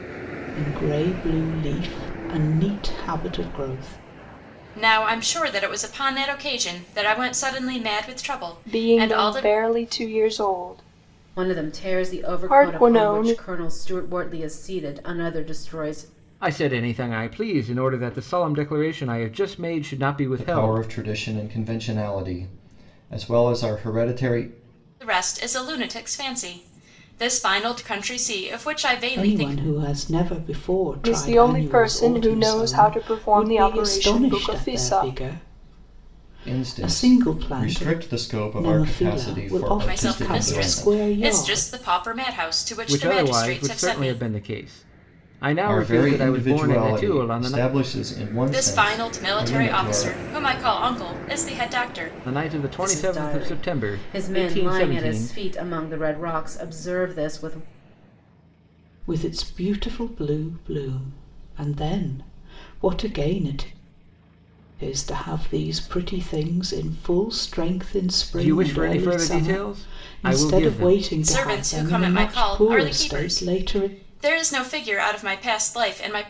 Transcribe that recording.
in grey-blue leaf, a neat habit of growth. Now I'm sure that it was upon that occasion that I went suddenly mad with trouble. Being barely 2 years old. One of them tears the overcoat upon which Colonel Stuart Wortley is seated, another destroys... I said anything I pleased in order that the solemn declaration I have just made should not be withheld. The power of tradition and conventionality, as well as our hereditary... The rest is a lunatic's fancy. This fine old country sea, of which I vainly think... Anyone who has never before tried is the only person who knows how to perform the operation Bukafisa. Instance, a single planter, restrict the scope of our capacity for myself the mistress. It's just the pauper madhouse to which the magistrates have sent me. Have been the case. I now refuse that I was born in Atul on the establishes in one this fine old military officer, whom I call uncle, is the head doctor. The night of the 27th of September, his men lying at his feet among the red rocks observe this with its beautiful blue bloom. And then, what a gain it is to have these pretty things in full strength in spring. Do you wish for any further details? Instead of waiting to have them in much poorer state later. There is no figure out of my past life and my